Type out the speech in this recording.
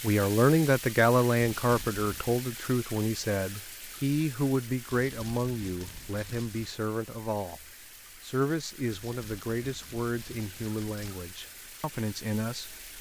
We are learning that the Galilean carpenter told the truth when he said, "He who would be great among you, let him be servant of all." Service is one of the greatest words in human language. Confidence in us